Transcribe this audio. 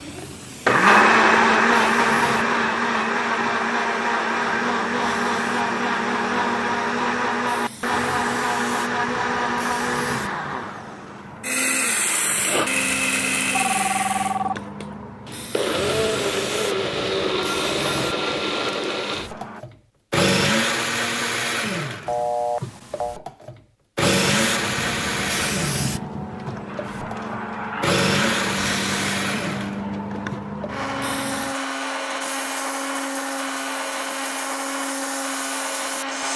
(no speech)